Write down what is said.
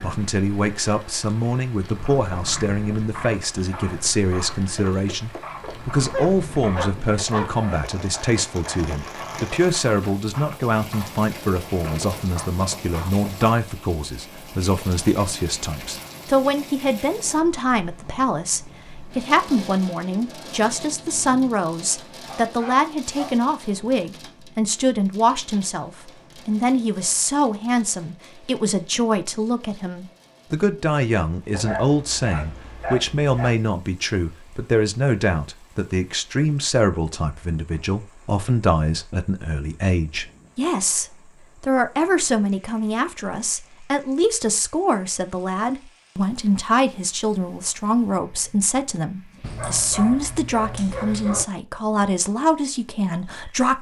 Not until he wakes up some morning with the poorhouse staring him in the face does he give it serious consideration. Because all forms of personal combat are distasteful to him, the pure cerebral does not go out and fight for reform as often as the muscular, nor die for causes as often as the osseous types. So when he had been some time at the palace, it happened one morning, just as the sun rose, that the lad had taken off his wig and stood and washed himself. And then he was so handsome, it was a joy to look at him. The good die young is an old saying, which may or may not be true, but there is no doubt that the extreme cerebral type of individual often dies at an early age. Yes, there are ever so many coming after us, at least a score, said the lad. He went and tied his children with strong ropes and said to them, as soon as the Draken comes in sight, call out as loud as you can, Draken!